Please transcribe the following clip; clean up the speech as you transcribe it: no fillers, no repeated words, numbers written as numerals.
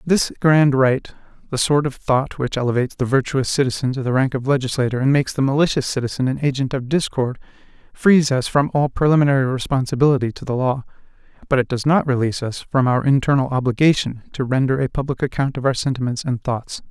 This grand right, the sort of thought which elevates the virtuous citizen to the rank of legislator and makes the malicious citizen an agent of discord, frees us from all preliminary responsibility to the law, but it does not release us from our internal obligation to render a public account of our sentiments and thoughts.